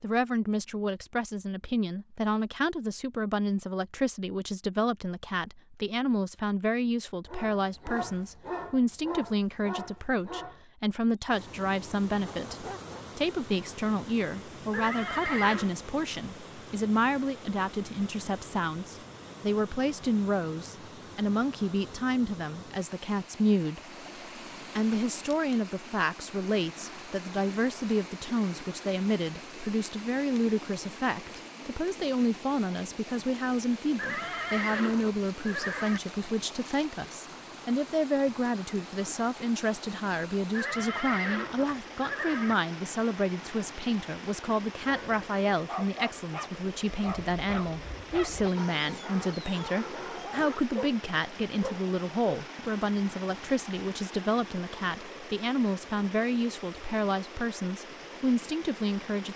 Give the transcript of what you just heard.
The Reverend Mr. Wood expresses an opinion that on account of the superabundance of electricity which is developed in the cat, the animal is found very useful to paralyzed persons, who instinctively encourage its approach, and from the touch derive some benefit. Tape of the external ear, or rather cartilaginous portion, is admirably adapted to intercept sounds. They were placed in rows, and a monkey beat time to them as the cats mewed. And the historian of the facts relates that the diversity of the tones which they emitted produced a very ludicrous effect. Suppose they only fawn on us because we house and feed them. They have no nobler proofs of friendship with which to thank us. And if their very gratitude for this self-interested hire be adduced as a crime, alas! Gottfried Mind, the celebrated Swiss painter, was called the Cat Raphael from the excellence with which he painted that animal. "You silly man," answered the painter. "How could the big cat get into the little hole?" For abundance of electricity which is developed in the cat, the animal is found very useful to paralyzed persons, who instinctively encourage